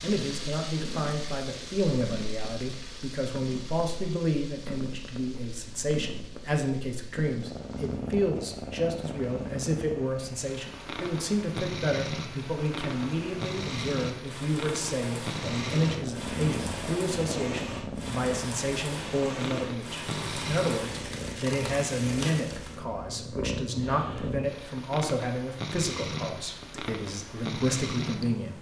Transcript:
Images cannot be defined by the feeling of unreality, because when we falsely believe an image to be a sensation, as in the case of dreams, it feels just as real as if it were a sensation. It would seem to fit better with what we can immediately observe if we were to say that an image is occasioned through association by a sensation or another image. In other words, that it has a mnemic cause, which does not prevent it from also having a physical cause. It is linguistically convenient.